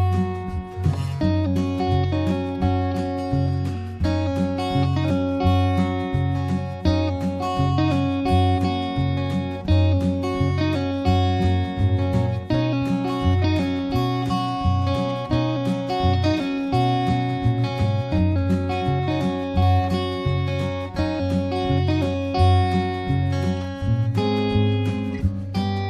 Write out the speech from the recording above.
(no speech)